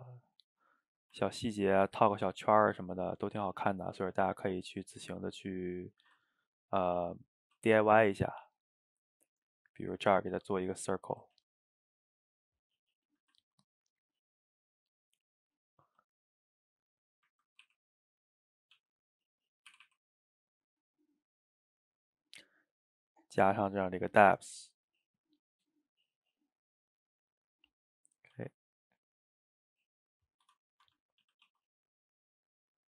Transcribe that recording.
小细节套个小圈儿什么的都挺好看的，所以大家可以去自行的去DIY 一下。比如这儿给它做一个 circle， 加上这样的一个 depth。